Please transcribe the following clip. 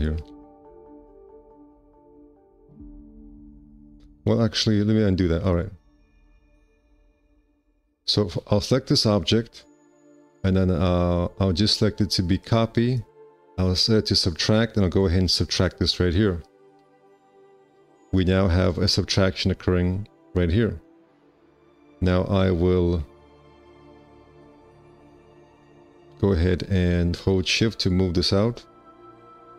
here. Well, actually, let me undo that. All right. So I'll select this object, and then I'll just select it to be copy. I'll set it to subtract, and I'll go ahead and subtract this right here. We now have a subtraction occurring right here. Now I will go ahead and hold shift to move this out.